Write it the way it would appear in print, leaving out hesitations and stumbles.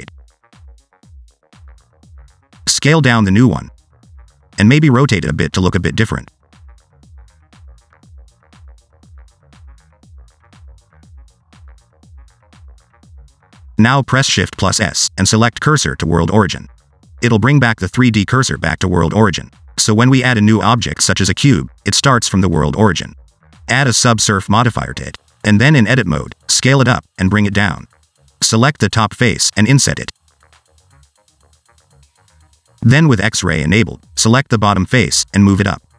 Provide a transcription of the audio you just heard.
Scale down the new one, and maybe rotate it a bit to look a bit different. Now press Shift+S and select Cursor to World Origin. It'll bring back the 3D cursor back to World Origin. So when we add a new object such as a cube, it starts from the World Origin. Add a Subsurf modifier to it, and then in Edit mode, scale it up and bring it down. Select the top face and inset it. Then with X-ray enabled, select the bottom face and move it up.